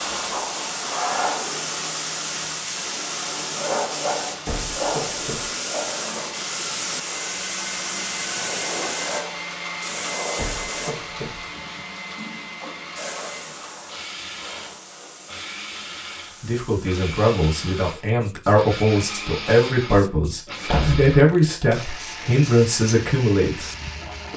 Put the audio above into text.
Difficulties and troubles without end are opposed to every purpose, and at every step hindrances accumulate.